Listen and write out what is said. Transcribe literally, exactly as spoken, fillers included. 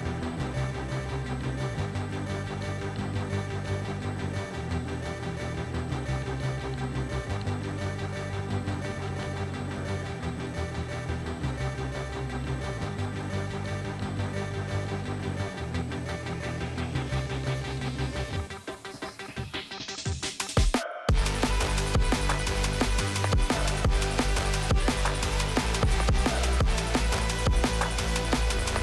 (no speech)